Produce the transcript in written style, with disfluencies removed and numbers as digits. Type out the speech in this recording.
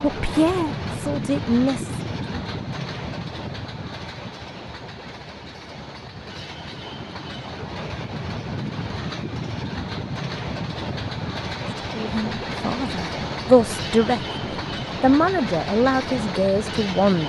Oh Pierre, salted mess. Father, thus directly, the manager allowed his gaze to wander